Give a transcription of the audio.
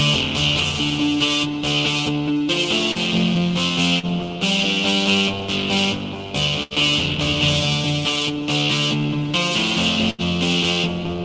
(no speech)